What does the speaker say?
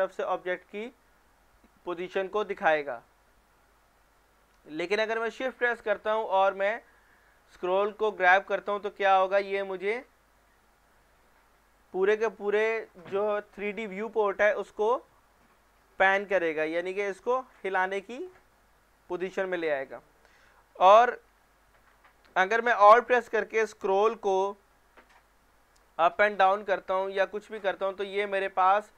तरफ से ऑब्जेक्ट की पोजीशन को दिखाएगा। लेकिन अगर मैं शिफ्ट प्रेस करता हूं और मैं स्क्रॉल को ग्रैब करता हूं तो क्या होगा, ये मुझे पूरे के पूरे जो 3D व्यू पोर्ट है उसको पैन करेगा, यानी कि इसको हिलाने की पोजीशन में ले आएगा। और अगर मैं ऑल्ट प्रेस करके स्क्रॉल को अप एंड डाउन करता हूं या कुछ भी करता हूं तो ये मेरे पास